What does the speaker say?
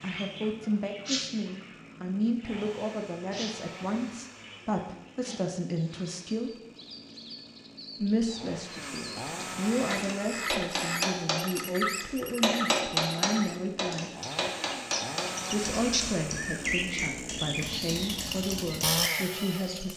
I have brought them back with me. I mean to look over the letters at once, but this doesn't interest you. Miss Westerfield, you are the last person who owed to a lead in my married life. This old friend has been shocked by the shame for the work which he has